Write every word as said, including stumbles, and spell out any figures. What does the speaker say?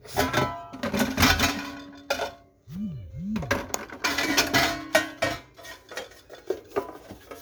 (no speech)